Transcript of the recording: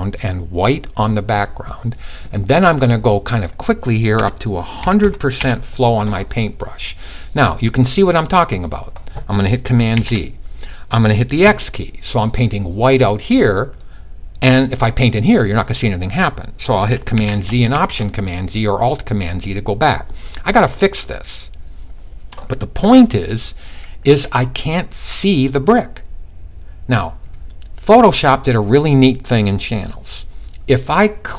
and white on the background. And then I'm going to go kind of quickly here up to 100% flow on my paintbrush. Now, you can see what I'm talking about. I'm going to hit Command Z. I'm going to hit the X key. So I'm painting white out here. And if I paint in here, you're not going to see anything happen. So I'll hit Command Z and Option Command Z or Alt Command Z to go back. I got to fix this. But the point is I can't see the brick. Now, Photoshop did a really neat thing in Channels. If I